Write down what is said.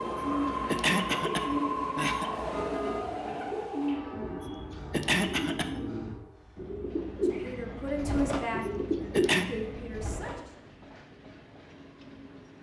Peter, put him to his back.